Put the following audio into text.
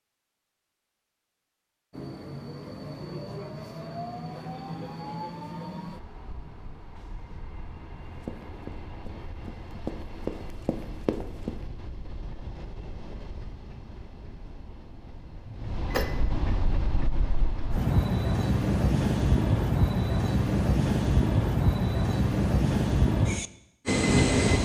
(no speech)